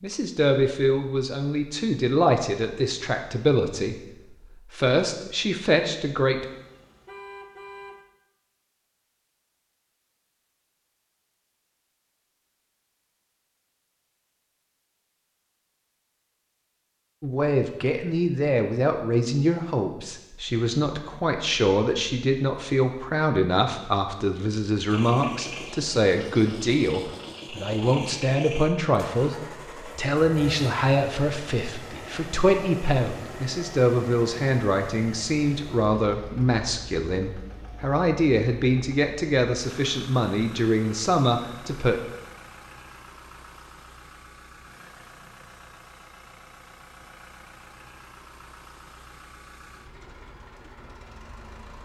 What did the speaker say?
Mrs. Durbeyfield was only too delighted at this tractability. First she fetched a great way of getting thee there without raising your hopes. She was not quite sure that she did not feel proud enough, after the visitor's remarks, to say a good deal. But I won't stand upon trifles. Tell her ye shall hire it for £50, £20. Mrs. d'Urberville's handwriting seemed rather masculine. Her idea had been to get together sufficient money during the summer to put